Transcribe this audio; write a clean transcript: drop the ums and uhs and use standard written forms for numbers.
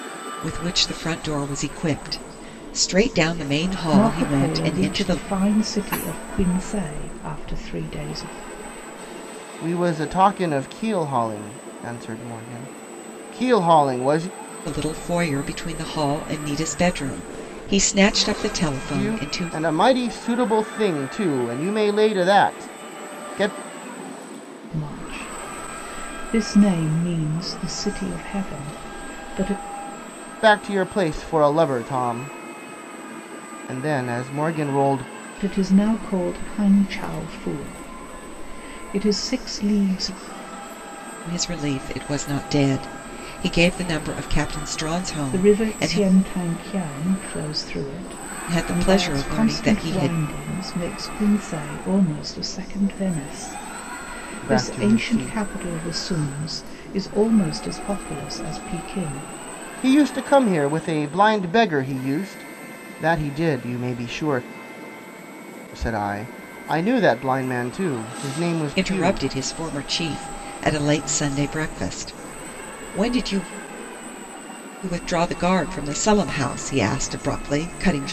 with which the front door was equipped. Straight down the main hall he went and into the fine city of Quinsay after 3 days. We was a-talking of keel-hauling, answered Morgan. Keel-hauling, was you? The little foyer between the hall and Nita's bedroom. He snatched up the telephone and a mighty suitable thing, too, and you may lay to that. Get... Much. This name means the city of heaven, but it... Back to your place for a lover, Tom. And then, as Morgan rolled... It is now called Hangchow Fu. It is 6 leagues... To his relief, it was not dead. He gave the number of Captain Strawn's home, the river Tientang flows through it. Had the pleasure of learning that he had... makes Quinsay almost a second Venice. This ancient capital of the Suns is almost as populous as Peking. He used to come here with a blind beggar, he used. That he did, you may be sure, said I. I knew that blind man, too. His name was... Interrupted his former chief at a late Sunday breakfast. When did you withdraw the guard from the Selim house? He asked abruptly, cutting